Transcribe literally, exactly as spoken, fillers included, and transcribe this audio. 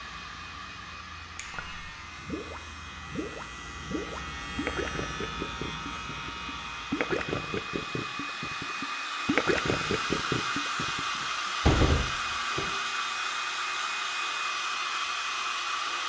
(no speech)